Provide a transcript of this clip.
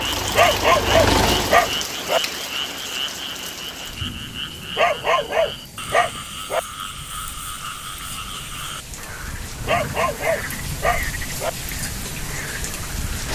(no speech)